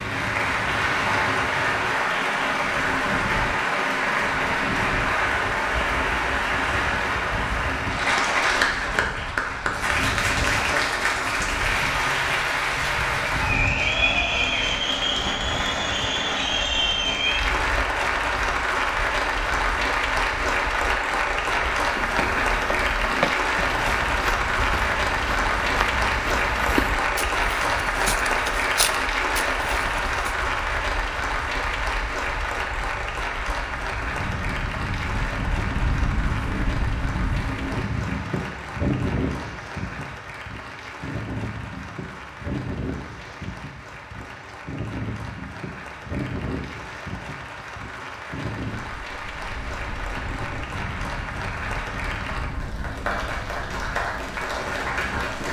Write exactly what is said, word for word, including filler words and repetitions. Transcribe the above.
(no speech)